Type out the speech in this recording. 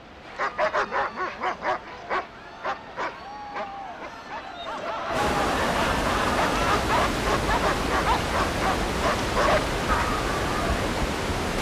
(no speech)